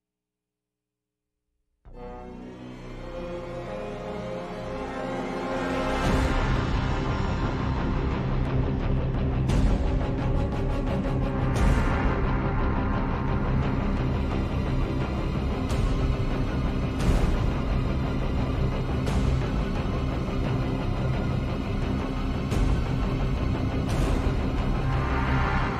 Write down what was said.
(no speech)